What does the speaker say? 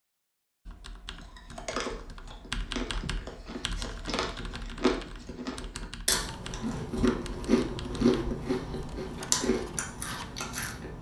(no speech)